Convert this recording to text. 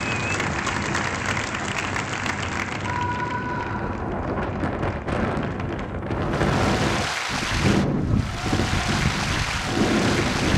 (no speech)